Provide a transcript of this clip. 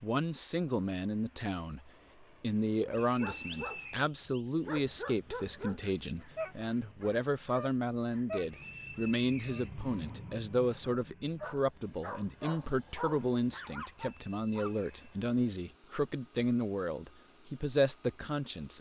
One single man in the town, in the arrondissement, absolutely escaped this contagion, and, whatever Father Madeleine did, remained his opponent, as though a sort of incorruptible and imperturbable instinct kept him on the alert and uneasy. Crooked thing in the world! He possessed the conscience